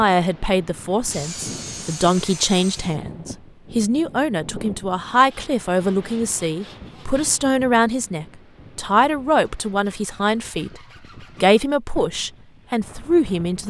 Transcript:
I had paid the 4 cents, the donkey changed hands. His new owner took him to a high cliff overlooking the sea, put a stone around his neck, tied a rope to one of his hind feet, gave him a push, and threw him into